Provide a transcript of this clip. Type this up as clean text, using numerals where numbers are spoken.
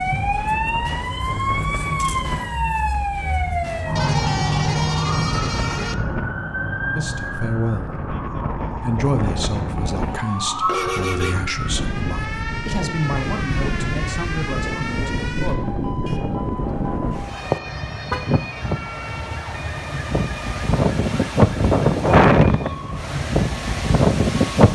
Farewell. Enjoy thyself as thou canst over the ashes of life. It has been my one hope to make some little atonement to the world.